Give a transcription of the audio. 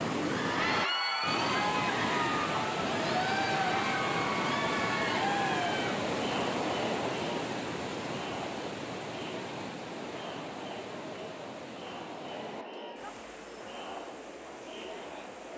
(no speech)